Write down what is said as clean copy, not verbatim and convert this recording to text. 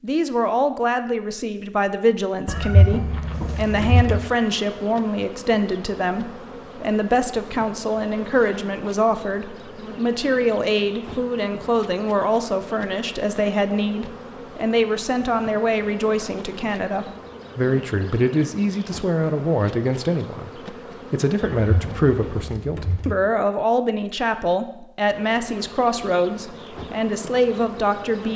These were all gladly received by the Vigilance Committee, and the hand of friendship warmly extended to them, and the best of counsel and encouragement was offered. Material aid, food and clothing were also furnished as they had need, and they were sent on their way rejoicing to Canada. Very true, but it is easy to swear out a warrant against anyone. It's a different matter to prove a person guilty. A member of Albany Chapel at Massey's Crossroads and a slave of Dr. B.